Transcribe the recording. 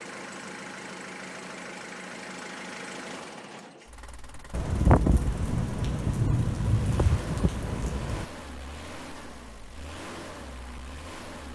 (no speech)